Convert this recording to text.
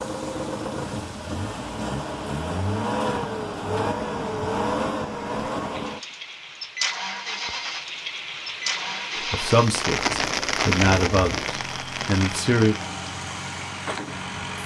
Of some states, but not of others, and in serious